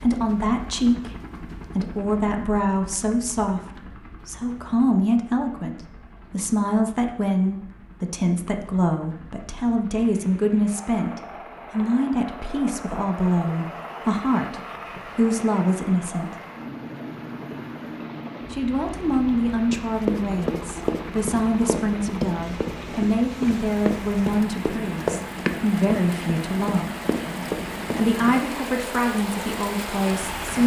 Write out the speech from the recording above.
And on that cheek, and o'er that brow so soft, so calm yet eloquent, the smiles that win, the tints that glow, but tell of days in goodness spent, a mind at peace with all below, a heart whose love is innocent. She dwelt among the untrodden ways, beside the springs of Dove, a maid whom there were none to praise, and very few to love. And the ivy-covered fragments of the old place